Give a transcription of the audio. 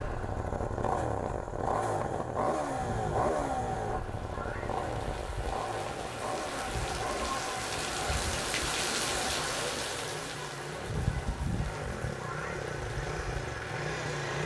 (no speech)